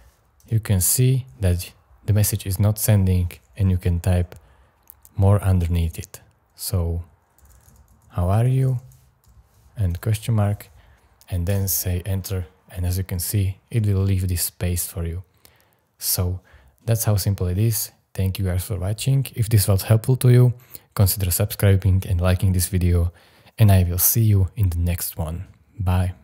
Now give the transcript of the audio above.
you can see that the message is not sending, and you can type more underneath it. So, how are you? And question mark, and then say enter, and as you can see, it will leave this space for you. So that's how simple it is. Thank you guys for watching. If this was helpful to you, consider subscribing and liking this video, and I will see you in the next one. Bye.